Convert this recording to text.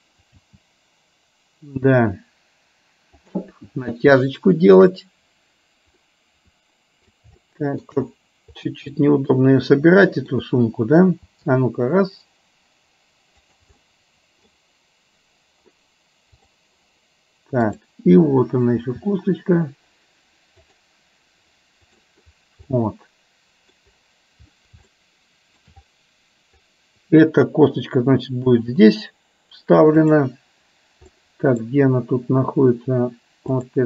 Да. Натяжечку делать. Так, вот чуть-чуть неудобно ее собирать, эту сумку, да? А ну-ка, раз. Так, и вот она еще косточка. Вот. Эта косточка, значит, будет здесь вставлена. Так, где она тут находится? Вот